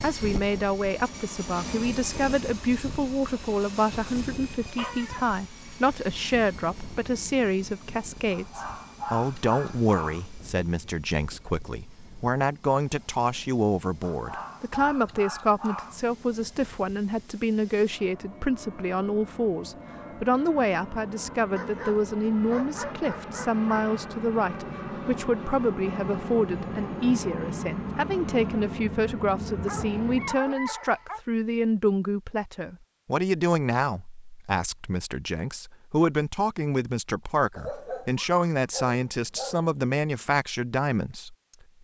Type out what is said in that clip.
As we made our way up the Sabaki we discovered a beautiful waterfall about 150 feet high. Not a sheer drop, but a series of cascades. "Oh, don't worry," said Mr. Jenks quickly. "We're not going to toss you overboard." The climb up the escarpment itself was a stiff one and had to be negotiated principally on all fours, but on the way up I discovered that there was an enormous cleft some miles to the right, which would probably have afforded an easier ascent. Having taken a few photographs of the scene, we turned and struck through the Ndungu Plateau. "What are you doing now?" asked Mr. Jenks, who had been talking with Mr. Parker and showing that scientist some of the manufactured diamonds.